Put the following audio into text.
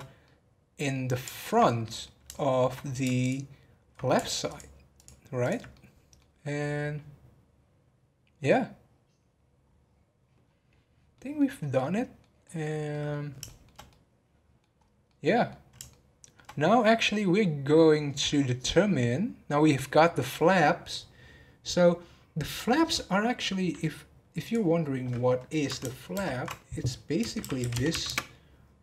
in the front of the left side, right? And yeah, I think we've done it. And yeah, now actually we're going to determine, now we've got the flaps. So the flaps are actually, if you're wondering what is the flap, it's basically this